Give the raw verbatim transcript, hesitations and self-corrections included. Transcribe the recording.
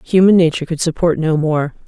Human nature could support no more.